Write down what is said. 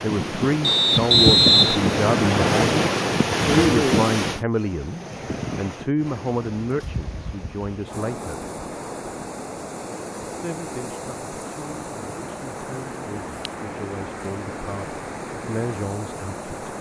There were 3 stalwart Punjabi Mahrattas, 2 reclined Himalayan, and 2 Mohammedan merchants who joined us later. Everything struck which always formed a part of Mère Jean's outfit.